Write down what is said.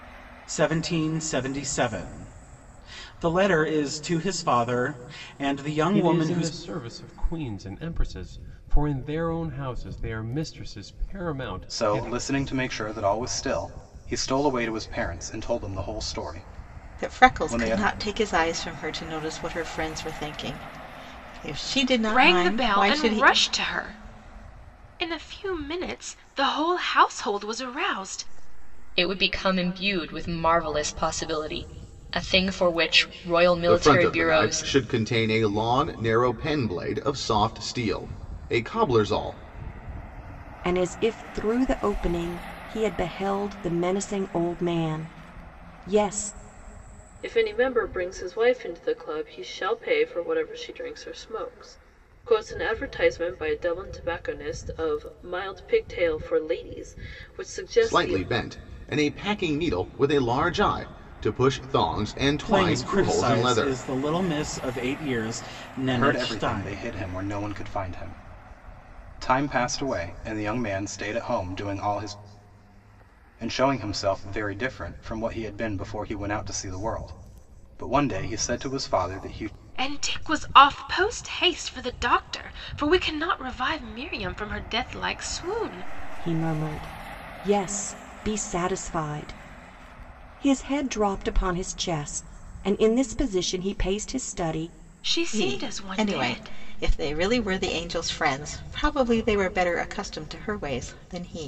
1777. The letter is to his father, and the young woman whose in the service of queens and empresses, for in their own houses they are mistresses paramount. So, listening to make sure that all was still, he stole away to his parents and told them the whole story. That Freckles could not take his eyes from her to notice what her friends were thinking. If she did not rang mind, the bell and rushed to her. In a few minutes, the whole household was aroused. It would become imbued with marvelous possibility, a thing for which Royal Military Bureaus... The front of the knife should contain a long, narrow pen blade of soft steel, a cobbler's awl. And as if through the opening he had beheld the menacing old man. Yes. If any member brings his wife into the club, he shall pay for whatever she drinks or smokes. Quotes an advertisement by a Dublin tobacconist of mild pigtail for ladies, which suggests slightly bent, and a packing needle with a large eye to push thongs and twine through holes in leather. Is the little miss of 8 years, Nennet heard everything. They hid him where no one could find him. Time passed away, and the young man stayed at home doing all his and showing himself very different from what he had been before he went out to see the world. But one day he said to his father that he... And Dick was off post-haste for the doctor, for we cannot revive Miriam from her death-like swoon. He murmured, "Yes, be satisfied." His head dropped upon his chest, and in this position he paced his study. She seemed as one anyway, dead. If they really were the angel's friends, probably they were better accustomed to her ways than he.